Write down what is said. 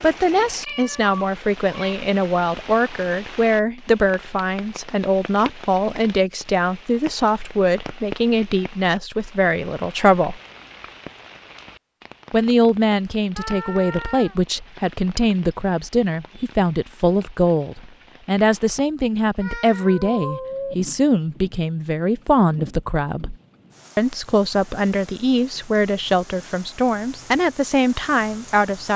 But the nest is now more frequently in a wild orchard, where the bird finds an old knot-hole and digs down through the soft wood, making a deep nest with very little trouble. When the old man came to take away the plate which had contained the crab's dinner, he found it full of gold. And as the same thing happened every day, he soon became very fond of the crab. Close up under the eaves, where it is sheltered from storms, and at the same time out of sight